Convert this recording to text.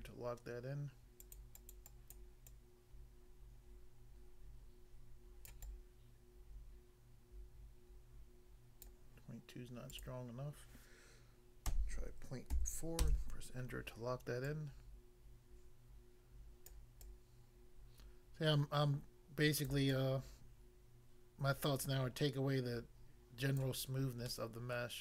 to lock that in. .2 is not strong enough. Try 0.4, press enter to lock that in. See, I'm basically my thoughts now are take away the general smoothness of the mesh.